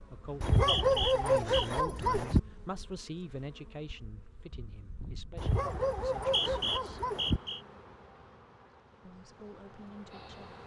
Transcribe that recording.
must receive an education fitting him, especially such as this. Doors all opening into each other.